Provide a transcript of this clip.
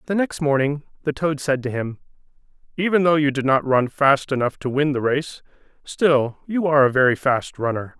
The next morning, the toad said to him, "Even though you did not run fast enough to win the race, still you are a very fast runner."